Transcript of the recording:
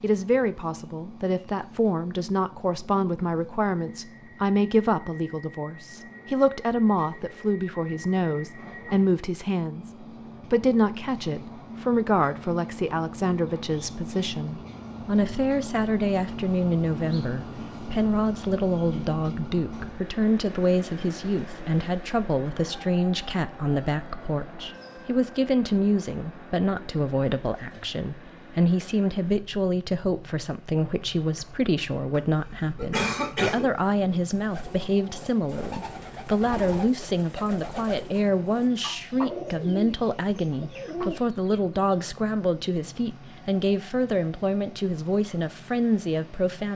It is very possible that if that form does not correspond with my requirements, I may give up a legal divorce." He looked at a moth that flew before his nose, and moved his hands, but did not catch it from regard for Alexey Alexandrovitch's position. On a fair Saturday afternoon in November, Penrod's little old dog Duke returned to the ways of his youth and had trouble with a strange cat on the back porch. He was given to musing, but not to avoidable action, and he seemed habitually to hope for something which he was pretty sure would not happen. The other eye and his mouth behaved similarly, the latter loosing upon the quiet air one shriek of mental agony before the little dog scrambled to his feet and gave further employment to his voice in a frenzy of profanity.